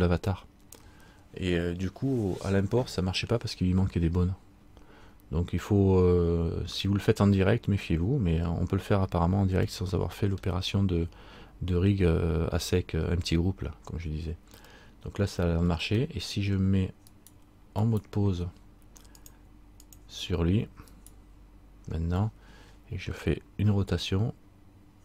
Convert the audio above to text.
l'avatar. Et du coup, à l'import, ça marchait pas parce qu'il lui manquait des bonnes. Donc il faut, si vous le faites en direct, méfiez-vous, mais on peut le faire apparemment en direct sans avoir fait l'opération de rig à sec, un petit groupe là, comme je disais. Donc là ça a marché, et si je mets en mode pause sur lui, maintenant, et je fais une rotation,